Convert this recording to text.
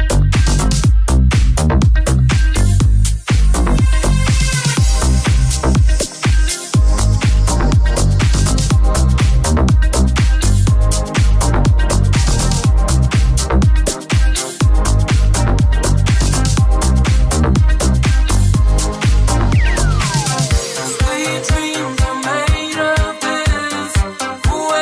(no speech)